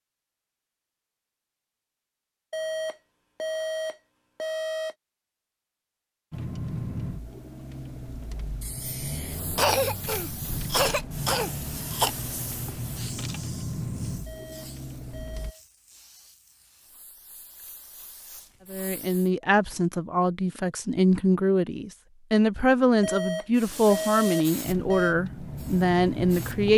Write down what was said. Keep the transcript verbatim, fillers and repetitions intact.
In the absence of all defects and incongruities, in the prevalence of a beautiful harmony and order than in the creation